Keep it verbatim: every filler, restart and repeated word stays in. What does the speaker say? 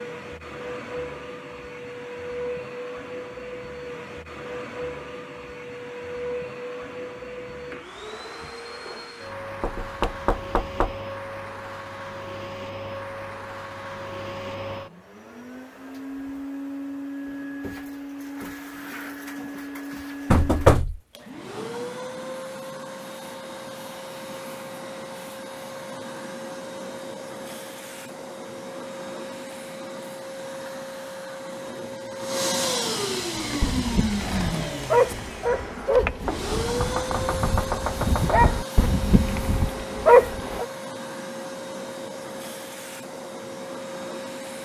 (no speech)